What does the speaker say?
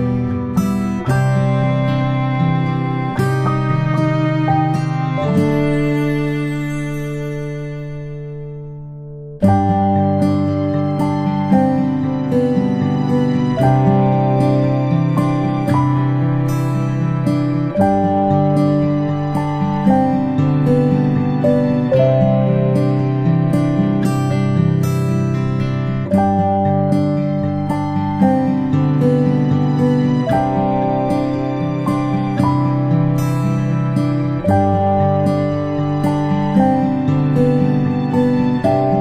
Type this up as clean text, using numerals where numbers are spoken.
(no speech)